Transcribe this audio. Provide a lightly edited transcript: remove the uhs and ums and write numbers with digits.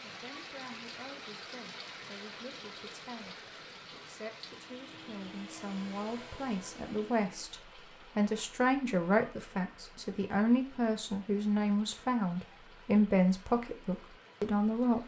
The emperor had already thought there was little to tell, except that he was killed in some wild place at the west, and a stranger wrote the facts to the only person whose name was found in Ben's pocketbook on the rock.